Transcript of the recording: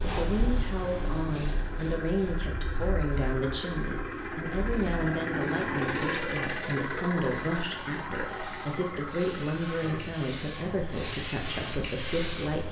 The wind howled on, and the rain kept pouring down the chimney, and every now and then the lightning burst out, and the thunder rushed after it, as if the great lumbering clouds had ever thought to catch up with the swift light